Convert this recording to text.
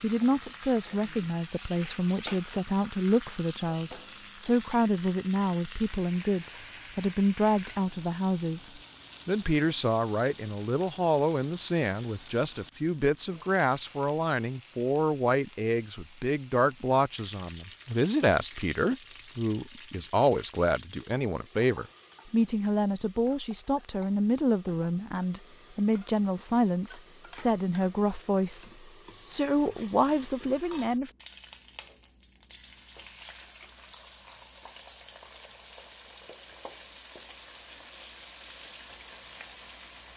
He did not at first recognize the place from which he had set out to look for the child. So crowded was it now with people and goods that had been dragged out of the houses. Then Peter saw right in a little hollow in the sand, with just a few bits of grass for a lining, 4 white eggs with big dark blotches on them. "What is it?" asked Peter, who is always glad to do anyone a favor. Meeting Helene at a ball, she stopped her in the middle of the room and, amid general silence, said in her gruff voice, "So, wives of living men..."